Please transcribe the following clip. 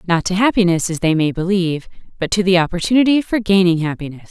not to happiness as they may believe, but to the opportunity for gaining happiness.